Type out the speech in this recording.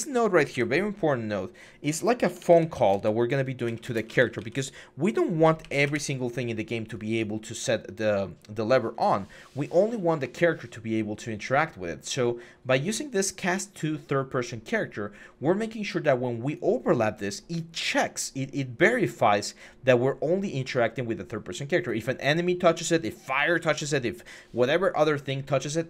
note right here, very important note, is like a phone call that we're going to be doing to the character, because we don't want every single thing in the game to be able to set the lever on. We only want the character to be able to interact with it. So by using this cast to third-person character, we're making sure that when we overlap this, it checks, it verifies that we're only interacting with the third-person character. If an enemy touches it, if fire touches it, if whatever other thing touches it,